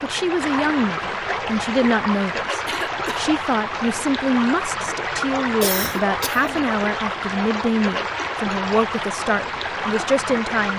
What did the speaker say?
But she was a young mother, and she did not know this. She thought you simply must stick to your rule about half an hour after the midday meal, so her work with the start and was just in time